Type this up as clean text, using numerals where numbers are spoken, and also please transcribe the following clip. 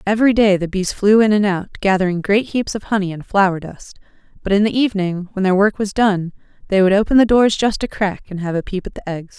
Every day the bees flew in and out, gathering great heaps of honey and flower dust. But in the evening, when their work was done, they would open the doors just a crack and have a peep at the eggs.